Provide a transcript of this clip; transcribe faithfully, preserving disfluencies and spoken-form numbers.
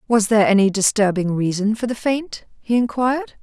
"Was there any disturbing reason for the faint?" he inquired.